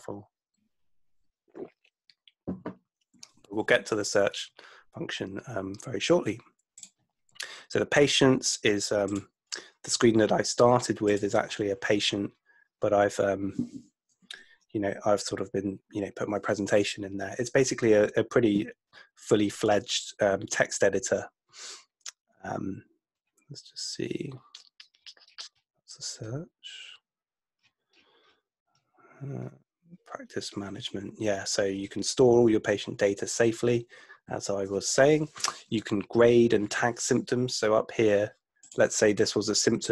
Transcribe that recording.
We'll get to the search function very shortly. So the patients is, the screen that I started with is actually a patient, but I've, I've sort of been, put my presentation in there. It's basically a pretty fully fledged text editor. Let's just see. That's the search. Practice management. Yeah, so you can store all your patient data safely, as I was saying. You can grade and tag symptoms. So up here, let's say this was a symptom